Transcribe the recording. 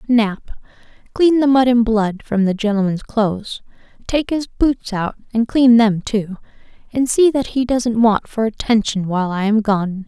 Nap. Clean the mud and blood from the gentleman's clothes. Take his boots out and clean them too, and see that he doesn't want for attention while I am gone.